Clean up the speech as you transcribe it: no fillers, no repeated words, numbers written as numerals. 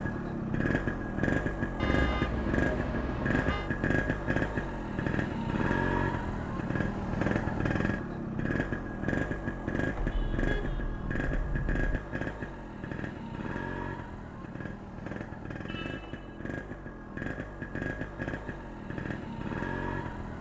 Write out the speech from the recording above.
(no speech)